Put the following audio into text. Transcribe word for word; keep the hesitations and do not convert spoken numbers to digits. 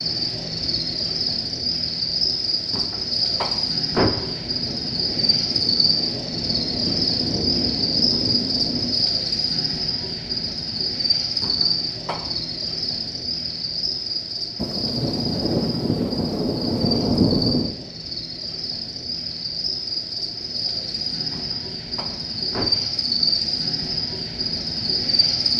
(no speech)